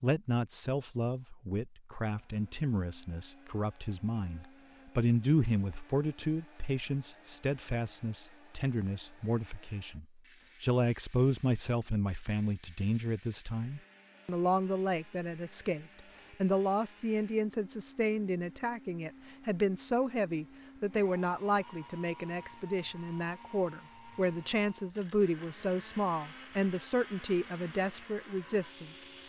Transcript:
Let not self-love, wit, craft, and timorousness corrupt his mind, but endue him with fortitude, patience, steadfastness, tenderness, mortification. Shall I expose myself and my family to danger at this time? Along the lake that had escaped, and the loss the Indians had sustained in attacking it had been so heavy that they were not likely to make an expedition in that quarter, where the chances of booty were so small and the certainty of a desperate resistance